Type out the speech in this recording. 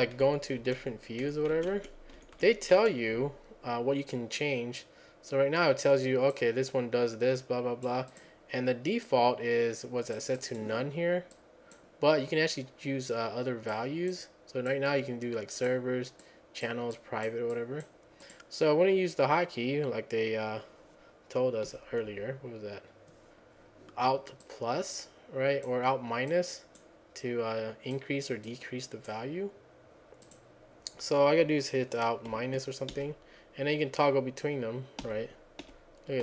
like go into different views or whatever, they tell you what you can change. So right now it tells you, okay, this one does this, blah blah blah, and the default is, what's that, set to none here. But you can actually use other values. So right now you can do like servers, channels, private, or whatever. So when you use the hotkey, like they told us earlier, what was that? Alt plus, right, or Alt minus to increase or decrease the value. So all I gotta do is hit Alt minus or something, and then you can toggle between them, right?